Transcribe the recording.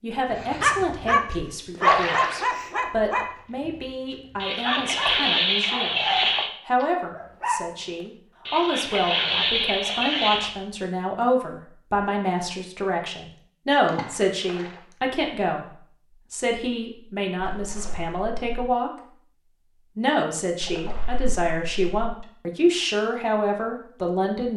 You have an excellent headpiece for your years, but maybe I am as cunning as you. However, said she, all is well now, because my watchments are now over, by my master's direction. No, said she, I can't go. Said he, may not Mrs. Pamela take a walk? No, said she, I desire she won't. Are you sure, however, the London